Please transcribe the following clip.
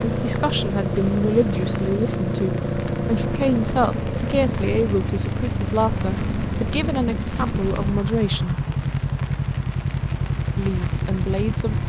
The discussion had been religiously listened to, and Fouquet himself, scarcely able to suppress his laughter, had given an example of moderation. Leaves and blades of